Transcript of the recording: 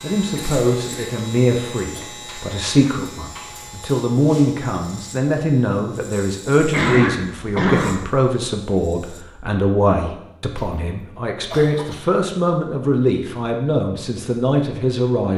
Let him suppose it a mere freak, but a secret one, until the morning comes. Then let him know that there is urgent reason for your getting Provis aboard and away. Upon him, I experienced the first moment of relief I had known since the night of his arrival.